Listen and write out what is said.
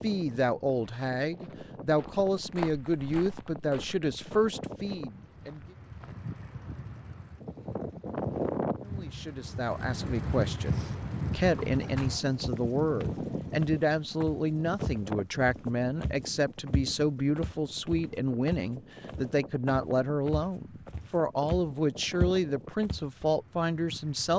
Fee, thou old hag, thou callest me a good youth, but thou shouldest first feed and give. Only shouldest thou ask me questions, ket in any sense of the word, and did absolutely nothing to attract men except to be so beautiful, sweet, and winning that they could not let her alone. For all of which surely the Prince of Fault finders himself